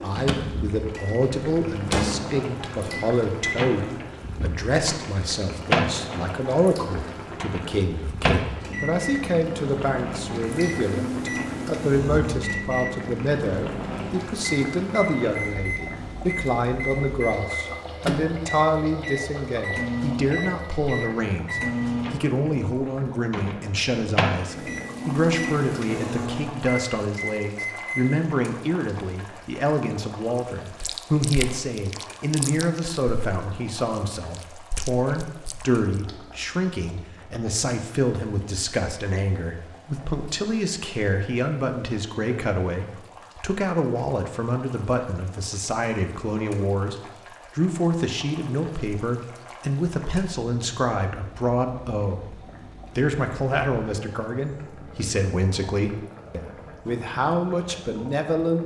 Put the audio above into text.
I, with an audible and distinct but hollow tone, addressed myself thus, like an oracle, to the King of Kings. But as he came to the banks of a rivulet, at the remotest part of the meadow, he perceived another young lady, reclined on the grass, and entirely disengaged. He dared not pull on the reins. He could only hold on grimly and shut his eyes. He brushed furtively at the caked dust on his legs, remembering irritably the elegance of Waldron, whom he had saved. In the mirror of the soda fountain he saw himself, torn, dirty, shrinking, and the sight filled him with disgust and anger. With punctilious care he unbuttoned his gray cutaway, took out a wallet from under the button of the Society of Colonial Wars, drew forth a sheet of notepaper, and with a pencil inscribed a broad O. "There's my collateral, Mr. Cargan," he said whimsically. With how much benevolent